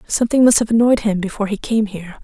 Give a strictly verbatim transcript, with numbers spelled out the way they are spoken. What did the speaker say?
Something must have annoyed him before he came here.